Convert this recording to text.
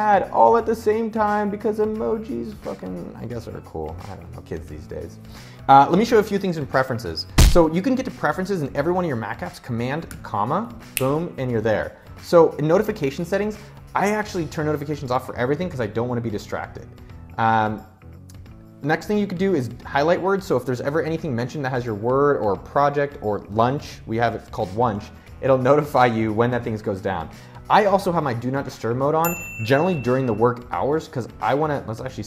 all at the same time because emojis fucking, I guess, are cool. I don't know, kids these days. Let me show you a few things in preferences. So you can get to preferences in every one of your Mac apps, command, comma, boom, and you're there. So in notification settings, I actually turn notifications off for everything because I don't want to be distracted. Next thing you could do is highlight words. So if there's ever anything mentioned that has your word or project or lunch, we have it called Wunch, it'll notify you when that thing goes down. I also have my do not disturb mode on, generally during the work hours, because I want to, let's actually